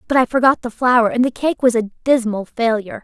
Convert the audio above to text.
but I forgot the flour and the cake was a dismal failure.